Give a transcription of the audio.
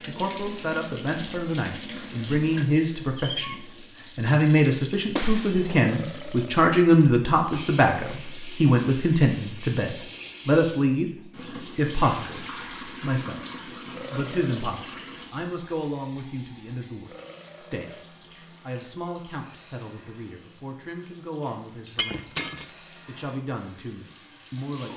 The corporal sat up at last part of the night, in bringing his to perfection; and having made a sufficient proof of his cannon, with charging them to the top with tobacco, he went with contentment to bed. Let us leave, if possible, myself. But 'tis impossible. I must go along with you to the end of the world. Stay, I have a small account to settle with the reader before Trim can go on with his harangue. It shall be done in 2 minutes. More like